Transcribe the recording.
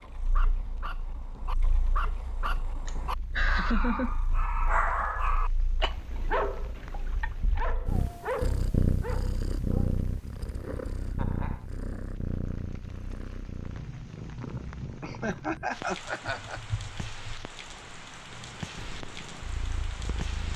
(no speech)